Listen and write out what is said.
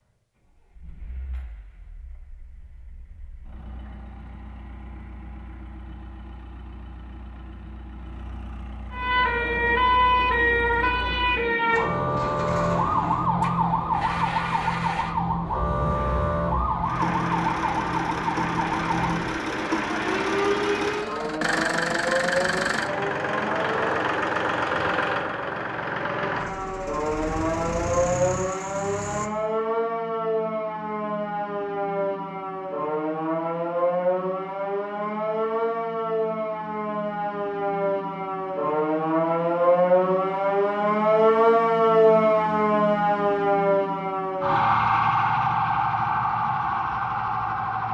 (no speech)